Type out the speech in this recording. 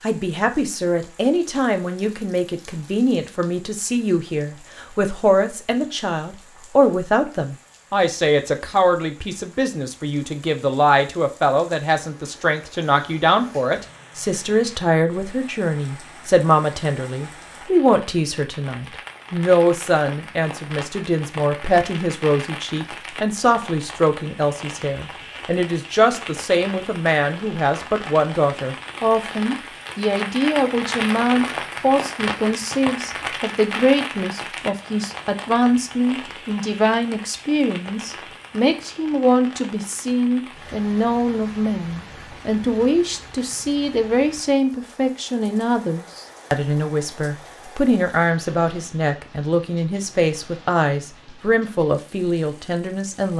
"I'd be happy, sir, at any time when you can make it convenient for me to see you here, with Horace and the child, or without them." "I say it's a cowardly piece of business for you to give the lie to a fellow that hasn't the strength to knock you down for it." "Sister is tired with her journey," said Mamma tenderly. "We won't tease her tonight." "No, son," answered Mr. Dinsmore, patting his rosy cheek and softly stroking Elsie's hair. "And it is just the same with a man who has but one daughter. Often the idea which a man falsely conceives of the greatness of his advancement in divine experience makes him want to be seen and known of men, and to wish to see the very same perfection in others," added in a whisper, putting her arms about his neck and looking in his face with eyes brimful of filial tenderness and love.